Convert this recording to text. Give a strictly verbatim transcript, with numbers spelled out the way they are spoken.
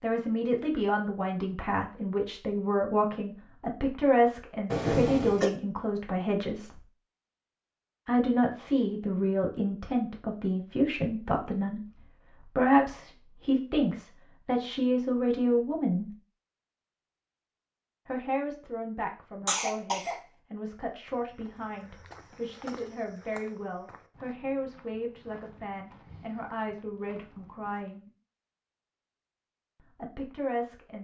There was immediately beyond the winding path in which they were walking a picturesque and pretty building enclosed by hedges. "I do not see the real intent of the effusion," thought the nun. "Perhaps he thinks that she is already a woman." Her hair was thrown back from her forehead, and was cut short behind, which suited her very well. Her hair was waved like a fan, and her eyes were red from crying. A picturesque and